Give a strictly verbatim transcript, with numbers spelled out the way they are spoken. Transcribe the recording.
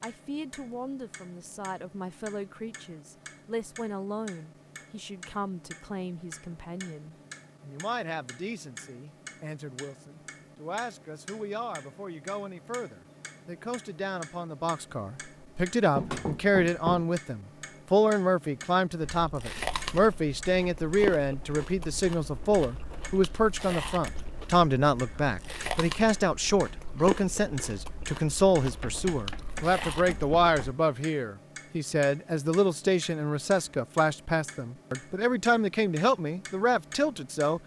I feared to wander from the sight of my fellow creatures, lest when alone, he should come to claim his companion. You might have the decency, answered Wilson, to ask us who we are before you go any further. They coasted down upon the boxcar, picked it up, and carried it on with them. Fuller and Murphy climbed to the top of it, Murphy staying at the rear end to repeat the signals of Fuller, who was perched on the front. Tom did not look back, but he cast out short, broken sentences to console his pursuer. We'll have to break the wires above here, he said, as the little station in Reseska flashed past them. But every time they came to help me, the raft tilted so